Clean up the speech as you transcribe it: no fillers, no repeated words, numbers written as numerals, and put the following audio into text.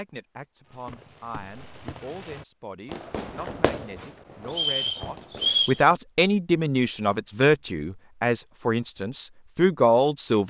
magnet acts upon iron with all dense bodies, not magnetic nor red hot, without any diminution of its virtue, as, for instance, through gold, silver,